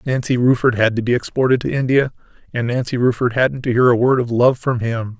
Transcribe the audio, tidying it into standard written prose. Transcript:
Nancy Rufford had to be exported to India, and Nancy Rufford hadn't to hear a word of love from him.